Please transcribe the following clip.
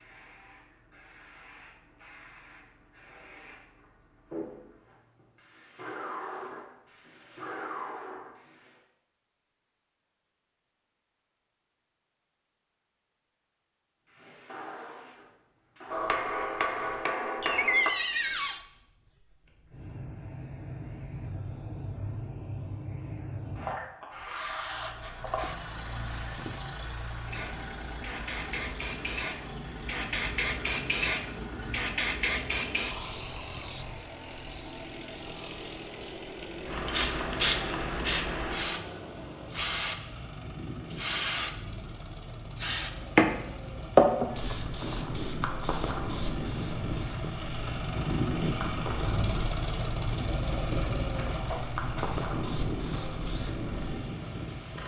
(no speech)